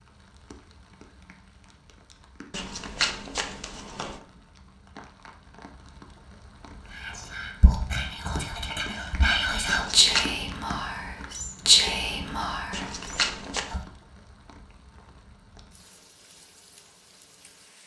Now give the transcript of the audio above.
(no speech)